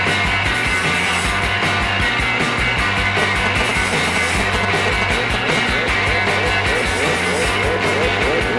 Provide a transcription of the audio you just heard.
(no speech)